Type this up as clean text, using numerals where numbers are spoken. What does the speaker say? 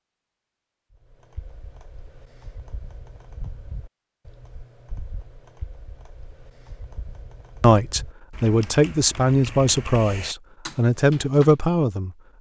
Night, they would take the Spaniards by surprise and attempt to overpower them